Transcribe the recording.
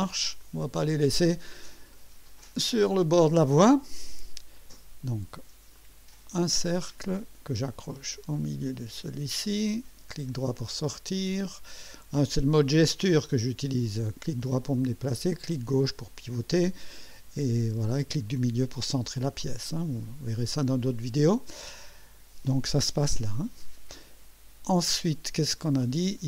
marche, on ne va pas les laisser sur le bord de la voie. Donc un cercle que j'accroche au milieu de celui-ci, clic droit pour sortir. C'est le mode gesture que j'utilise, clic droit pour me déplacer, clic gauche pour pivoter, et voilà, clic du milieu pour centrer la pièce, hein. Vous verrez ça dans d'autres vidéos. Donc ça se passe là, hein. Ensuite, qu'est-ce qu'on a dit?